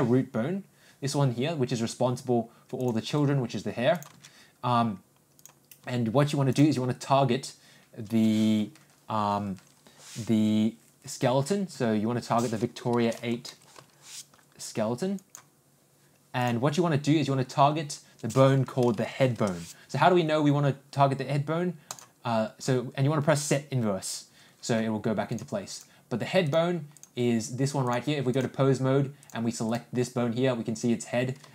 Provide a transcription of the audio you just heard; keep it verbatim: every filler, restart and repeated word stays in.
root bone, this one here, which is responsible for all the children, which is the hair. Um, and what you want to do is you want to target the um, the skeleton. So you want to target the Victoria eight skeleton. And what you want to do is you want to target the bone called the head bone. So how do we know we want to target the head bone? Uh, so and you want to press set inverse, so it will go back into place. But the head bone is this one right here. If we go to pose mode and we select this bone here, we can see its head,